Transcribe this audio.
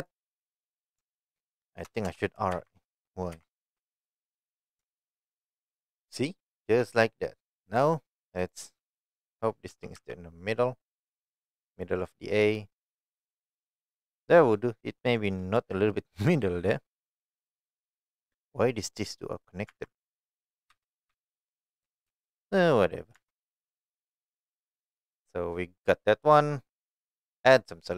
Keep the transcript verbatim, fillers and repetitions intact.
I think I should R. Why? See? Just like that. Now, let's hope this thing is in the middle. Middle of the A. That will do. It may be not a little bit middle there. Why is these two are connected? Uh, whatever. So we got that one. Add some